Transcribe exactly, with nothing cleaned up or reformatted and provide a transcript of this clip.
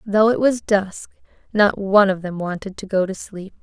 Though it was dusk, not one of them wanted to go to sleep.